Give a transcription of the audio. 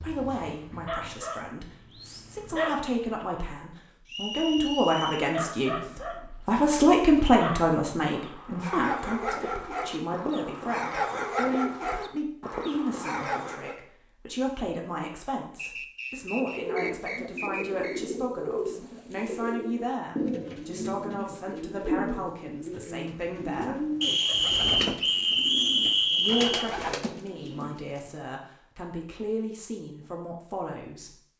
By the way, my precious friend, since I have taken up my pen, I'll go into all I have against you. I have a slight complaint I must make. In fact, I reproach you, my worthy friend, for an apparently pretty innocent little trick, which you have played at my expense. This morning I expected to find you at Chistoganov's. No sign of you there. Chistoganov sent to the Perepalkins, the same thing there. Your treachery to me, my dear sir, can be clearly seen from what follows.